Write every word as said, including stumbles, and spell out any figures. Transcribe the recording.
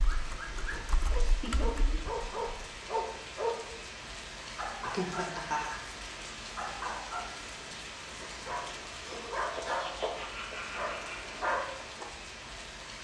(no speech)